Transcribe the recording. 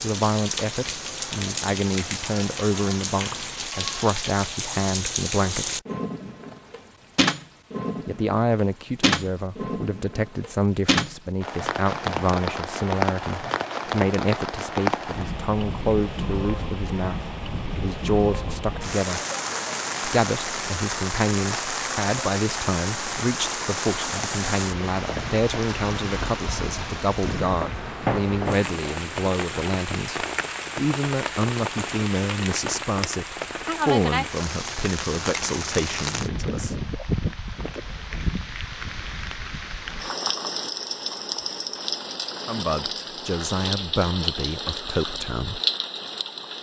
with a violent effort, in agony he turned over in the bunk and thrust out his hand from the blanket. Yet the eye of an acute observer would have detected some difference beneath this outward varnish of similarity. He made an effort to speak, but his tongue clove to the roof of his mouth, and his jaws stuck together. Gabbett and his companion had by this time reached the foot of the companion ladder, there to encounter the cutlasses of the doubled guard, gleaming redly in the glow of the lanterns. Even that unlucky female, Mrs. Sparsit, fallen from her pinnacle of exaltation into us. Humbug, Josiah Bounderby of Coketown.